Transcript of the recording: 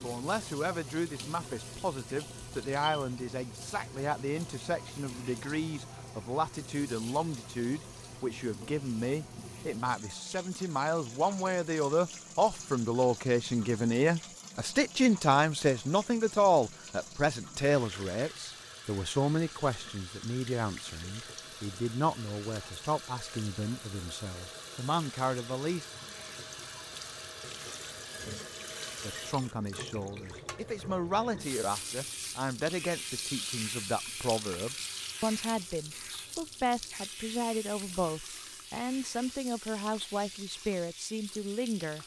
So unless whoever drew this map is positive that the island is exactly at the intersection of the degrees of latitude and longitude which you have given me, it might be 70 miles one way or the other off from the location given here. A stitch in time says nothing at all at present Taylor's rates. There were so many questions that needed answering, he did not know where to stop asking them of himself. The man carried a valise, the trunk on his shoulders. If it's morality you're after, I'm dead against the teachings of that proverb. Once had been, for Beth had presided over both, and something of her housewifely spirit seemed to linger